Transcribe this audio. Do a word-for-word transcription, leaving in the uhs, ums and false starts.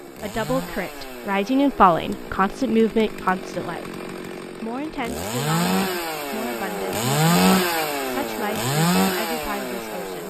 A double crit. Rising and falling. Constant movement, constant life. More intense, more abundant. Such life is from every part of this ocean.